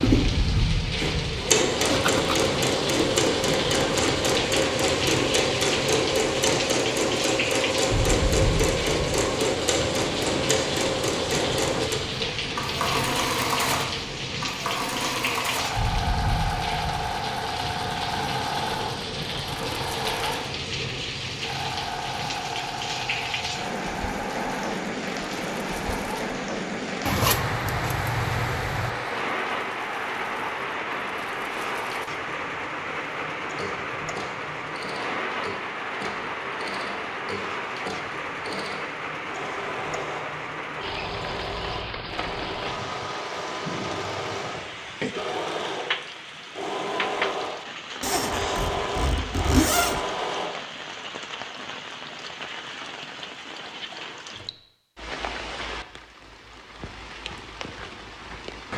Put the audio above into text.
(no speech)